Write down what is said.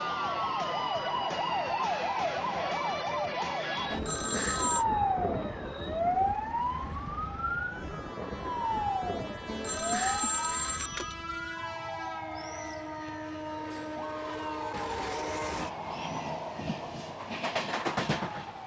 (no speech)